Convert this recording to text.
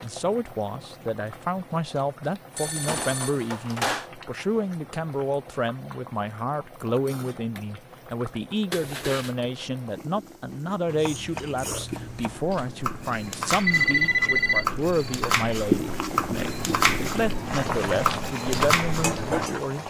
And so it was that I found myself that foggy November evening, pursuing the Camberwell tram with my heart glowing within me, and with the eager determination that not another day should elapse before I should find some deed which was worthy of my lady. It led, nevertheless, to the abandonment of the